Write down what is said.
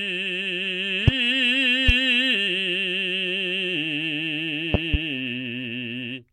(no speech)